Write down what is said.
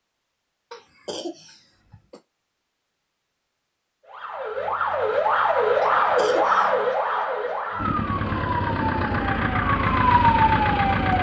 (no speech)